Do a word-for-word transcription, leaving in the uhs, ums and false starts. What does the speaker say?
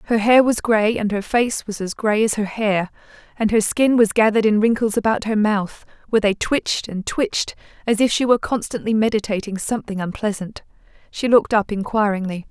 Her hair was grey, and her face was as grey as her hair, and her skin was gathered in wrinkles about her mouth, where they twitched and twitched, as if she were constantly meditating something unpleasant. She looked up inquiringly.